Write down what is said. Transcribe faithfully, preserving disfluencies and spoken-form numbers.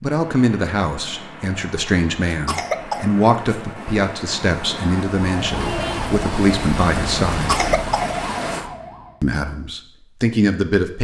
"But I'll come into the house," answered the strange man, and walked up the piazza steps and into the mansion, with a policeman by his side. Adams, thinking of the bit of